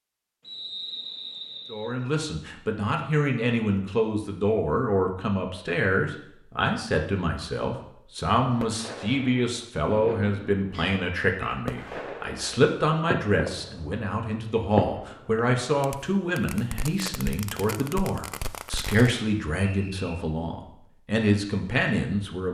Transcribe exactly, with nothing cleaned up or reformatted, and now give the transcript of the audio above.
Door and listen, but not hearing anyone close the door or come upstairs, I said to myself, some mischievous fellow has been playing a trick on me. I slipped on my dress and went out into the hall, where I saw two women hastening toward the door. Scarcely dragged himself along, and his companions were